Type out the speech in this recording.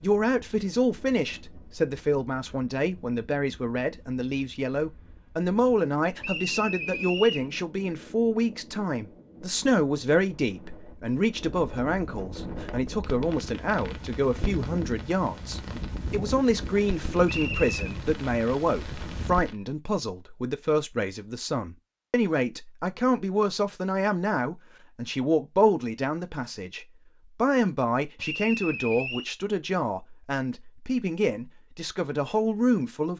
"Your outfit is all finished," said the field mouse one day when the berries were red and the leaves yellow, "and the mole and I have decided that your wedding shall be in 4 weeks' time." The snow was very deep and reached above her ankles, and it took her almost an hour to go a few hundred yards. It was on this green floating prison that Maya awoke, frightened and puzzled with the first rays of the sun. "At any rate, I can't be worse off than I am now," and she walked boldly down the passage. By and by she came to a door which stood ajar, and, peeping in, discovered a whole room full of